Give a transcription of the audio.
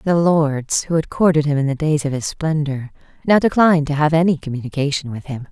The lords, who had courted him in the days of his splendor, now declined to have any communication with him.